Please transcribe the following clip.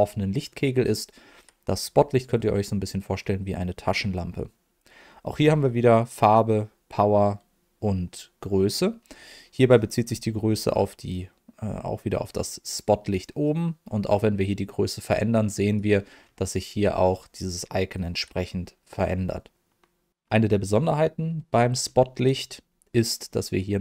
offenen Lichtkegel ist. Das Spotlicht könnt ihr euch so ein bisschen vorstellen wie eine Taschenlampe. Auch hier haben wir wieder Farbe, Power und Größe. Hierbei bezieht sich die Größe auf auch wieder auf das Spotlicht oben. Und auch wenn wir hier die Größe verändern, sehen wir, dass sich hier auch dieses Icon entsprechend verändert. Eine der Besonderheiten beim Spotlicht ist, dass wir hier